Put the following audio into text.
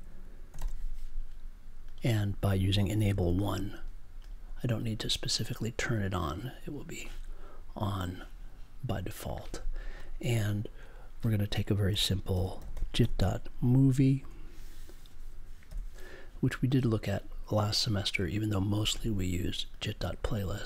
And by using enable 1, I don't need to specifically turn it on. It will be on by default. And we're going to take a very simple jit.movie, which we did look at last semester, even though mostly we used jit.playlist.